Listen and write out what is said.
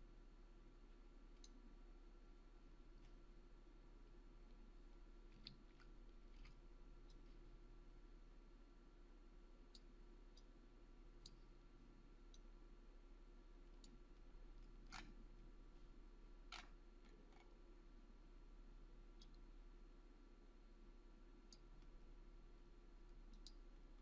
(no speech)